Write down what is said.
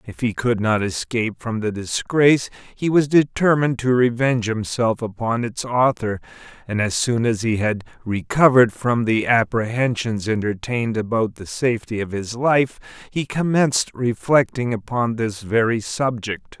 If he could not escape from the disgrace, he was determined to revenge himself upon its author, and as soon as he had recovered from the apprehensions entertained about the safety of his life, he commenced reflecting upon this very subject.